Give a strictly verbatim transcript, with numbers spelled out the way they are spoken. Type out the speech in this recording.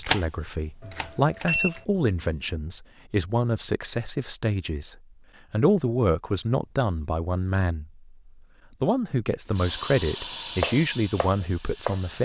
Telegraphy, like that of all inventions, is one of successive stages, and all the work was not done by one man. The one who gets the most credit is usually the one who puts on the